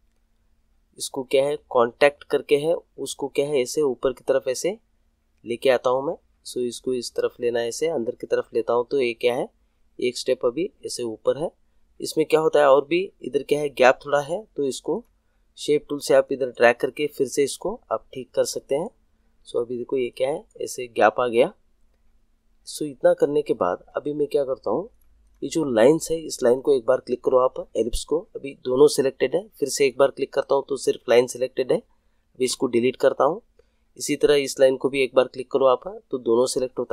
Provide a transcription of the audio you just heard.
इसको क्या है कांटेक्ट करके है, उसको क्या है ऐसे ऊपर की तरफ ऐसे लेके आता हूँ मैं। सो इसको इस तरफ लेना है, ऐसे अंदर की तरफ लेता हूँ तो ये क्या है एक स्टेप अभी ऐसे ऊपर है। इसमें क्या होता है और भी इधर क्या है गैप थोड़ा है, तो इसको शेप टूल से आप इधर ड्रैग करके फिर से इसको आप ठीक कर सकते हैं। सो अभी देखो ये क्या है ऐसे गैप आ गया। सो इतना करने के बाद अभी मैं क्या करता हूँ, ये जो लाइन्स है इस लाइन को एक बार क्लिक करो आप, एलिप्स को अभी दोनों सिलेक्टेड है, फिर से एक बार क्लिक करता हूँ तो सिर्फ लाइन सिलेक्टेड है। अभी इसको डिलीट करता हूँ। इसी तरह इस लाइन को भी एक बार क्लिक करो आप तो दोनों सिलेक्ट होता है।